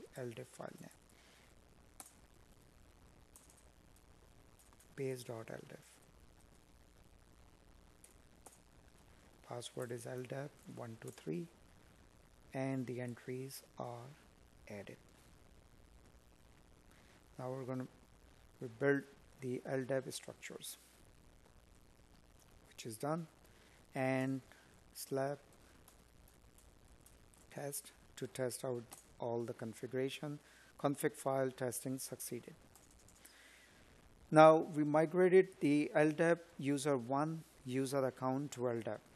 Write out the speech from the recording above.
LDIF file name, base.ldif. Password is LDAP123 and the entries are added. Now we're going to build the LDAP structures, which is done, and slap test to test out all the configuration. Config file testing succeeded. Now we migrated the LDAP user 1 user account to LDAP.